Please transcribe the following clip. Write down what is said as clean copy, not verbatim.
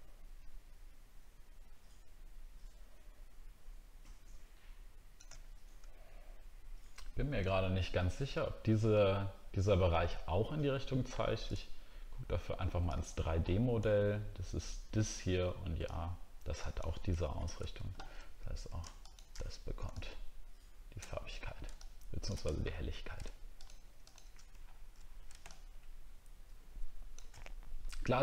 Bin mir gerade nicht ganz sicher, ob dieser Bereich auch in die Richtung zeigt. Ich gucke dafür einfach mal ins 3D-Modell. Das ist das hier und ja, das hat auch diese Ausrichtung. Das heißt auch, das bekommt die Farbigkeit bzw. die Helligkeit.